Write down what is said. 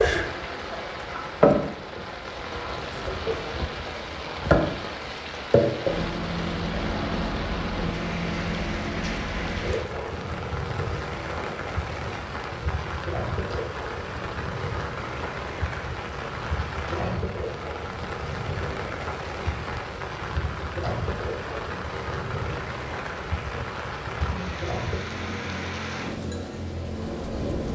(no speech)